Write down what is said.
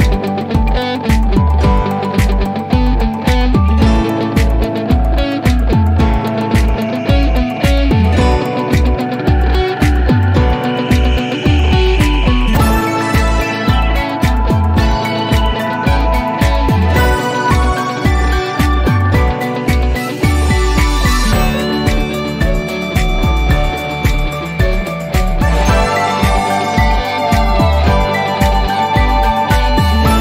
(no speech)